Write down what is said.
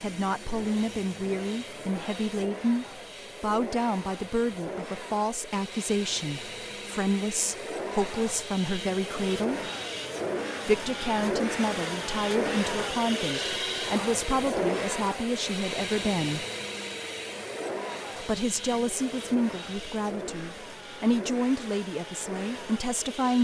Had not Paulina been weary and heavy-laden, bowed down by the burden of a false accusation, friendless, hopeless from her very cradle? Victor Carrington's mother retired into a convent and was probably as happy as she had ever been. But his jealousy was mingled with gratitude, and he joined Lady Eversleigh in testifying